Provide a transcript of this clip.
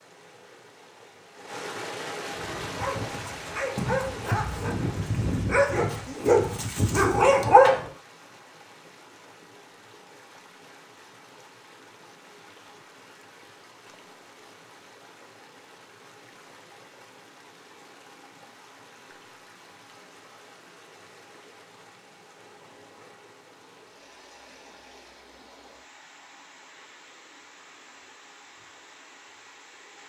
(no speech)